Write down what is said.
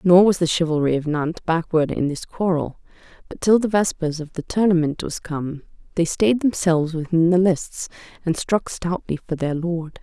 nor was the chivalry of Nantes backward in this quarrel, but till the vespers of the tournament was come, they stayed themselves within the lists, and struck stoutly for their lord.